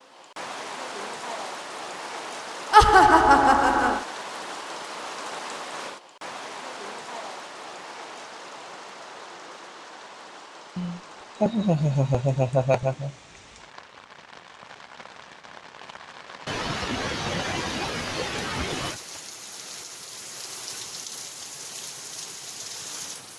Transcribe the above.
(no speech)